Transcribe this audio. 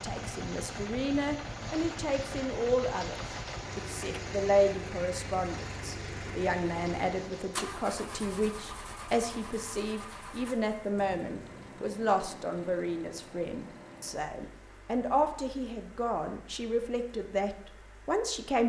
takes in Muscarina, and it takes in all others, except the lady correspondents, the young man added with a jocosity which, as he perceived even at the moment, was lost on Verena's friend. So, and after he had gone, she reflected that once she came